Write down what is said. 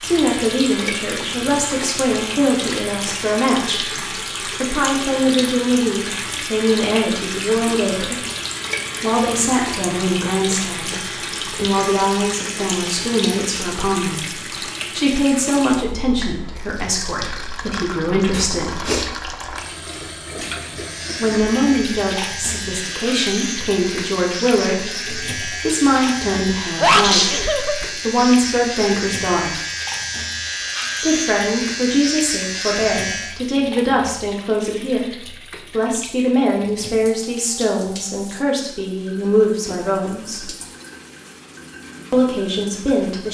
Soon after leaving the church, a rustic swain hailed me and asked for a match. The pie played into a weed, making an attitude of warm gaiety. While they sat together in the grandstand, and while the eyes of former schoolmates were upon them, she paid so much attention to her escort that he grew interested. When the moment of sophistication came to George Willard, his mind turned to Hannah White, the Winesburg banker's daughter. Good friend, for Jesus' sake forbear to dig the dust and close it here. Blessed be the man who spares these stones, and cursed be he who moves my bones. All occasions been to the